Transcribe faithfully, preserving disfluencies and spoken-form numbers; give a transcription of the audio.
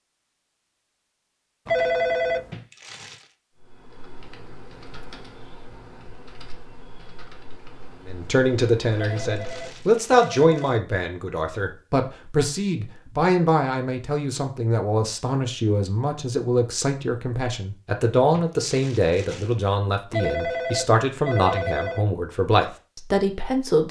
And turning to the tanner, he said, "Wilt thou join my band, good Arthur? But proceed. By and by I may tell you something that will astonish you as much as it will excite your compassion." At the dawn of the same day that Little John left the inn, he started from Nottingham homeward for Blyth. Study penciled